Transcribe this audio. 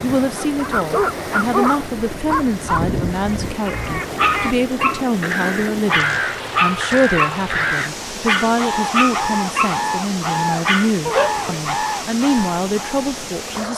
You will have seen it all, and have enough of the feminine side of a man's character to be able to tell me how they are living. I'm sure they are happy together, because Violet has more common sense than any woman I ever knew. And meanwhile their troubled fortunes are